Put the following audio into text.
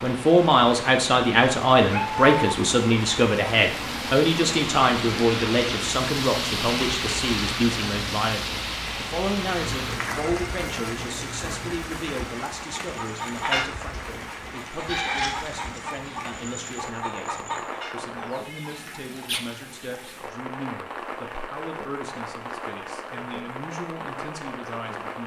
When 4 miles outside the outer island, breakers were suddenly discovered ahead, only just in time to avoid the ledge of sunken rocks upon which the sea was beating most violently. The following narrative of a bold adventure which has successfully revealed the last discoveries in the heart of Frankfurt is published at the request of the friend of that illustrious navigator. Proceeding walking amidst the tables with measured steps, drew near. The pallid earnestness of his face and the unusual intensity of his eyes